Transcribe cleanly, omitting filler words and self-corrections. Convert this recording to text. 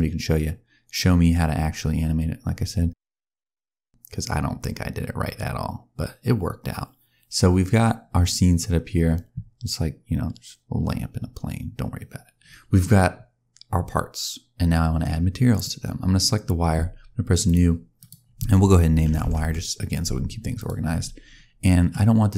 He can show me how to actually animate it, like I said, because I don't think I did it right at all, but it worked out. So we've got our scene set up here. It's like, you know, there's a lamp and a plane. Don't worry about it. We've got our parts, and now I want to add materials to them. I'm going to select the wire. I'm going to press new, and we'll go ahead and name that wire just again so we can keep things organized. And I don't want